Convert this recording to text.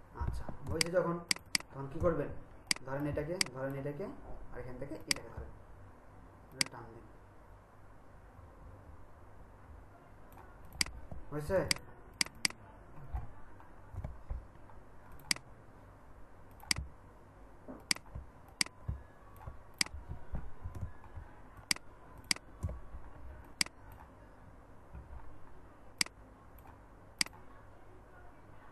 আচ্ছা বলছি যখন তখন কী করবেন, ধরেন এটাকে আর এখান থেকে এটাকে ধরেন, টান দিন, হয়েছে?